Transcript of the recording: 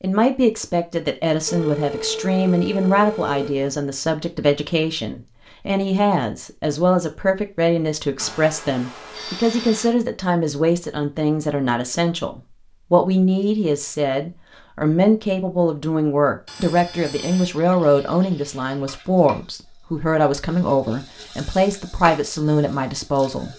It might be expected that Edison would have extreme and even radical ideas on the subject of education, and he has, as well as a perfect readiness to express them, because he considers that time is wasted on things that are not essential. What we need, he has said, are men capable of doing work. The director of the English Railroad owning this line was Forbes, who heard I was coming over and placed the private saloon at my disposal.